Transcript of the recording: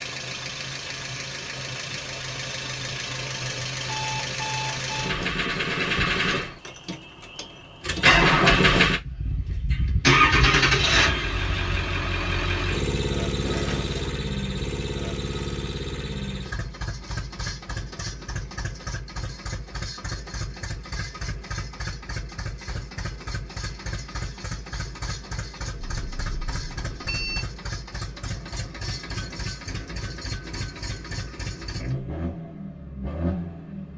(no speech)